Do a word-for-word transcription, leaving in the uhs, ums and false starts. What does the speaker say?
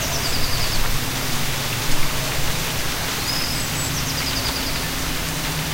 (no speech)